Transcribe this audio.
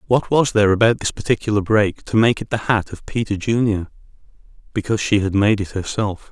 What was there about this particular break to make it the hat of Peter Jr.? Because she had made it herself.